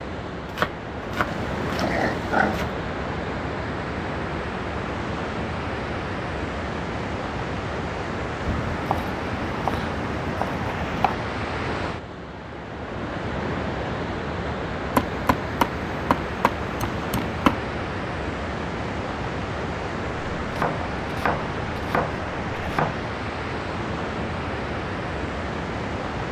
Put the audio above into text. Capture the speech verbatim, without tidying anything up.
(no speech)